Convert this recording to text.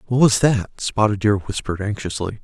"What was that?" Spotted Deer whispered anxiously.